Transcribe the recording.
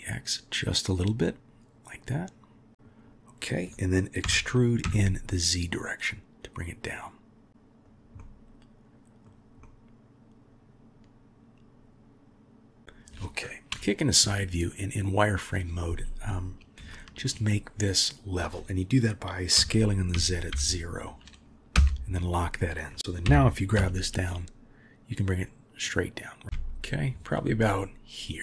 X just a little bit, like that. Okay, and then extrude in the Z direction to bring it down. Okay, kick into side view in wireframe mode. Just make this level, and you do that by scaling on the Z at 0, and then lock that in. So then now if you grab this down, you can bring it straight down. Okay, probably about here.